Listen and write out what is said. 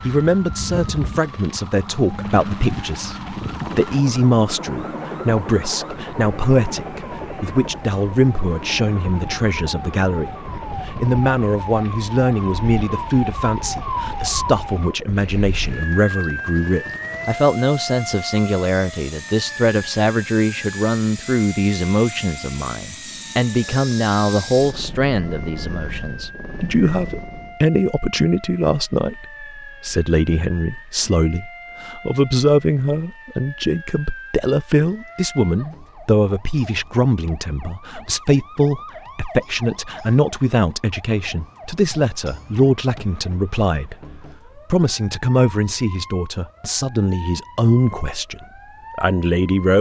He remembered certain fragments of their talk about the pictures, the easy mastery, now brisk, now poetic, with which Dalrymple had shown him the treasures of the gallery, in the manner of one whose learning was merely the food of fancy, the stuff on which imagination and reverie grew rich. I felt no sense of singularity that this thread of savagery should run through these emotions of mine, and become now the whole strand of these emotions. "Did you have any opportunity last night," said Lady Henry, slowly, "of observing her and Jacob Delafield?" This woman, though of a peevish, grumbling temper, was faithful, affectionate, and not without education. To this letter, Lord Lackington replied, promising to come over and see his daughter. Suddenly his own question, "And Lady Rose?"